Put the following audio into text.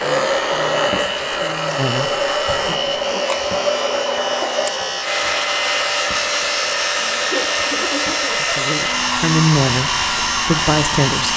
Mhm. Turn into normal. The bystanders